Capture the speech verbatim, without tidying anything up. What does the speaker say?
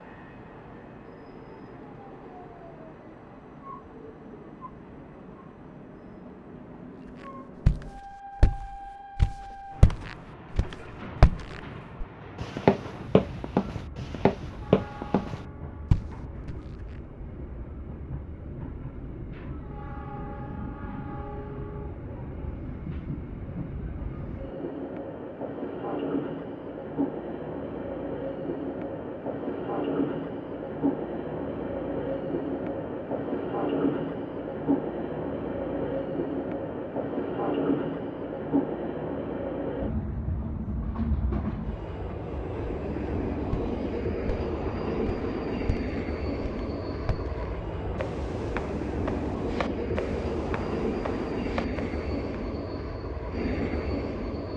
(no speech)